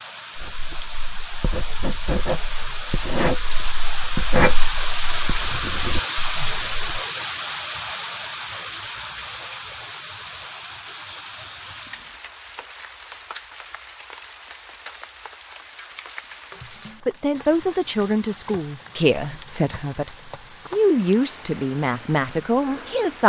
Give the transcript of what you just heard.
but sent both of the children to school. "Here," said Herbert, "you used to be mathematical. Here's